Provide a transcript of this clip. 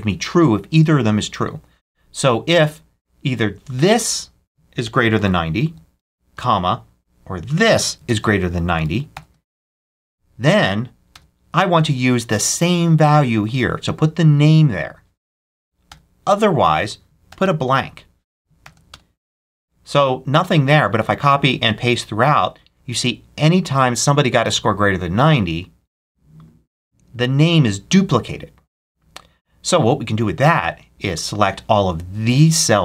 me true if either of them is true. So if either this is greater than 90, comma, or this is greater than 90, then I want to use the same value here. So put the name there. Otherwise, put a blank. So nothing there, but if I copy and paste throughout, you see anytime somebody got a score greater than 90, the name is duplicated. So what we can do with that is select all of these cells